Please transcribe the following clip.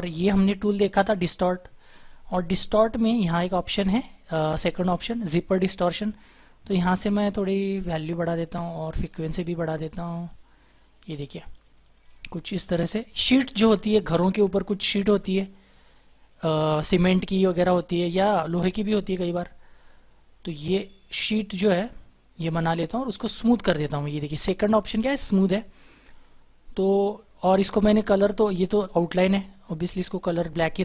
ये हमने टूल देखा था डिस्टॉर्ट, और डिस्टॉर्ट में यहाँ एक ऑप्शन है सेकंड ऑप्शन जिपर डिस्टॉर्शन। तो यहाँ से मैं थोड़ी वैल्यू बढ़ा देता हूँ और फ्रीक्वेंसी भी बढ़ा देता हूँ। ये देखिए कुछ इस तरह से शीट जो होती है, घरों के ऊपर कुछ शीट होती है सीमेंट की वगैरह होती है या लोहे की भी होती है कई बार, तो ये शीट जो है ये बना लेता हूँ और उसको स्मूथ कर देता हूँ। ये देखिए सेकंड ऑप्शन क्या है, स्मूथ है। तो और इसको मैंने कलर, तो ये तो आउटलाइन है ऑब्वियसली, इसको कलर ब्लैक ही